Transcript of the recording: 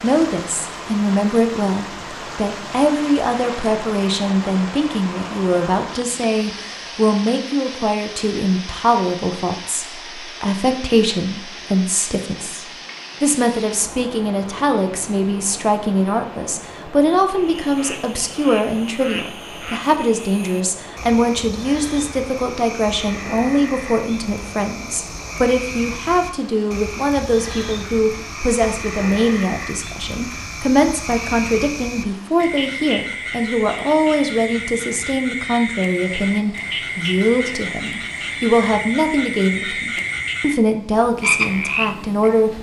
Know this, and remember it well, that every other preparation than thinking what you are about to say will make you acquire two intolerable faults: affectation and stiffness. This method of speaking in italics may be striking and artless, but it often becomes obscure and trivial. The habit is dangerous, and one should use this difficult digression only before intimate friends. But if you have to do with one of those people who, possessed with a mania of discussion, commence by contradicting before they hear, and who are always ready to sustain the contrary opinion, yield to him. You will have nothing to gain with him. Infinite delicacy and tact in order